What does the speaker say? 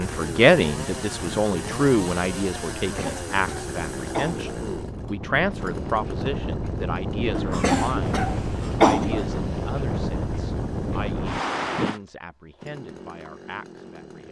Forgetting that this was only true when ideas were taken as acts of apprehension, we transfer the proposition that ideas are in the mind to ideas in the other sense, i.e. things apprehended by our acts of apprehension.